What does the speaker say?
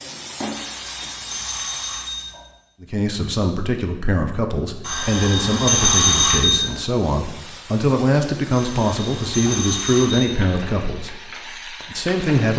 In the case of some particular pair of couples, and then in some other particular case, and so on, until at last it becomes possible to see that it is true of any pair of couples. The same thing happens